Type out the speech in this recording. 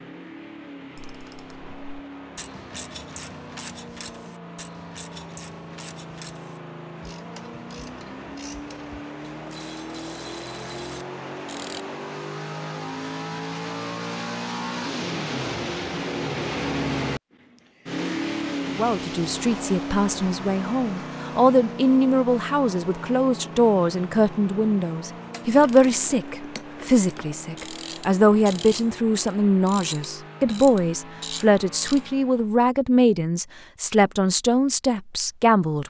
Well-to-do streets he had passed on his way home, all the innumerable houses with closed doors and curtained windows. He felt very sick, physically sick, as though he had bitten through something nauseous. Boys flirted sweetly with ragged maidens, slept on stone steps, gambled